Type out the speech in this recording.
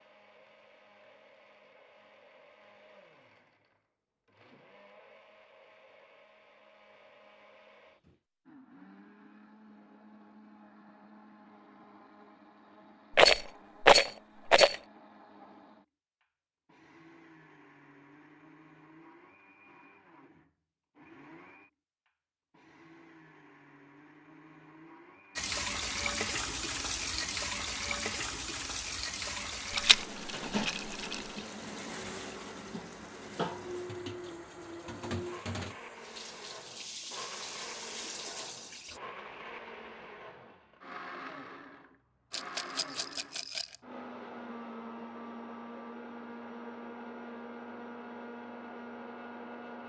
(no speech)